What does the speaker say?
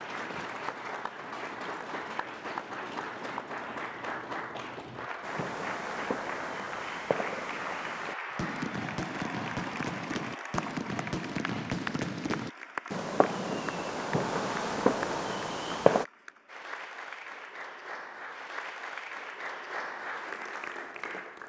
(no speech)